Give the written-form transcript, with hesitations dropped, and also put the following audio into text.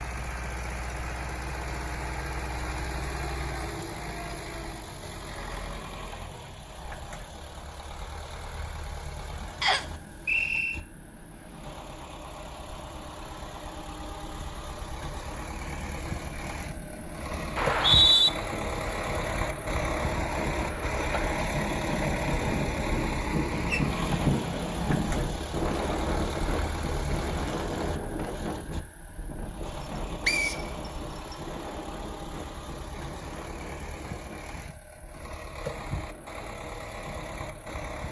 (no speech)